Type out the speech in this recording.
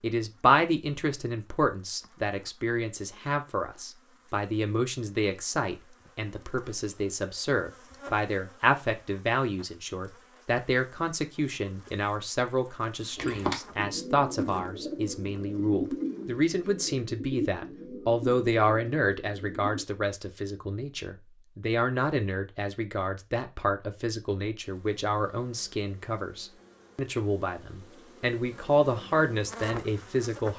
It is by the interest and importance that experiences have for us, by the emotions they excite and the purposes they subserve, by their affective values, in short, that their consecution in our several conscious streams as thoughts of ours is mainly ruled. The reason would seem to be that, although they are inert as regards the rest of physical nature, they are not inert as regards that part of physical nature which our own skin covers, penetrable by them. And we call the hardness then a physical